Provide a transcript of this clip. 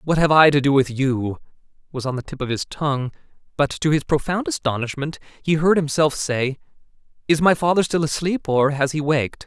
"What have I to do with you?" was on the tip of his tongue, but to his profound astonishment he heard himself say, "Is my father still asleep, or has he waked?"